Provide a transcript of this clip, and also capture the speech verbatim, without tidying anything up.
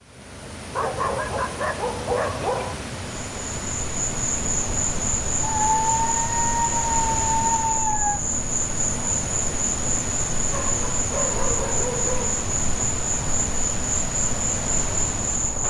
(no speech)